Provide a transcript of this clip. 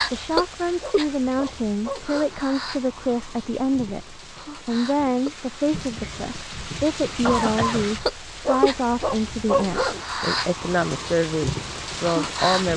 The shock runs through the mountain till it comes to the cliff at the end of it, and then the face of the cliff, if it be at all loose, flies off into the air. An economic survey draws all members